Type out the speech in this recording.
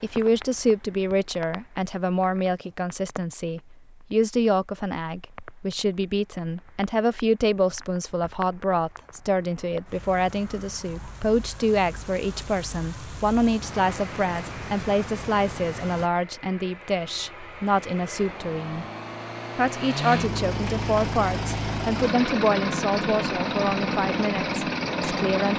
If you wish the soup to be richer and have a more milky consistency, use the yolk of an egg, which should be beaten, and have a few tablespoonfuls of hot broth stirred into it before adding to the soup. Poach 2 eggs for each person, 1 on each slice of bread, and place the slices on a large and deep dish, not in a soup tureen. Cut each artichoke into 4 parts and put them to boil in salt water for only 5 minutes. Clear and